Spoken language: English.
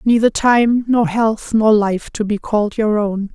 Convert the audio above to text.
neither time nor health nor life to be called your own.